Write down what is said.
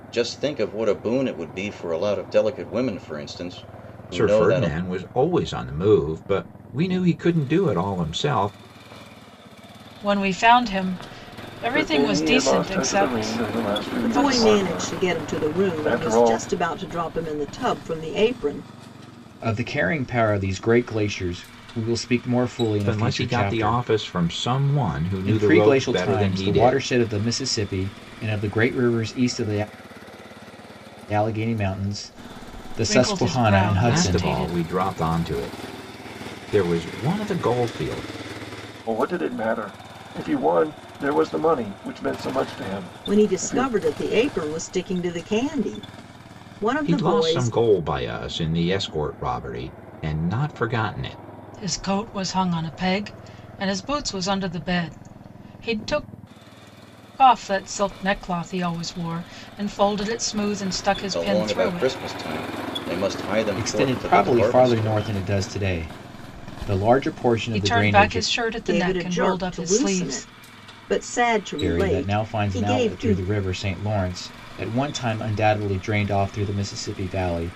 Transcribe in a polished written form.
Just think of what a boon it would be for a lot of delicate women, for instance. Sir Ferdinand was always on the move, but we knew he couldn't do it all himself. When we found him, everything was decent except... The boy managed to get him to the room and was just about to drop him in the tub from the apron. Of the carrying power of these great glaciers, we will speak more fully in a future chapter. Unless he got the office from someone who knew the ropes better than he did. The watershed of the Mississippi and of the great rivers east of the Allegheny Mountains, the Susquehanna and Hudson. Last of all, we dropped onto it. There was one of the gold field. Well, what did it matter? If he won, there was the money, which meant so much to him. When he discovered that the apron was sticking to the candy. One of the boys... He'd lost some gold by us in the escort robbery, and not forgotten it. His coat was hung on a peg, and his boots was under the bed. He took off that silk neckcloth he always wore, and folded it smooth and stuck his pin through it. Christmas time, they must hide them. Extended probably farther north than it does today. The larger portion of the drainage... He turned back his shirt at the neck and rolled up his sleeves. But sad to relate, that now finds an outlet through the river St. Lawrence, at one time undoubtedly drained off through the Mississippi Valley,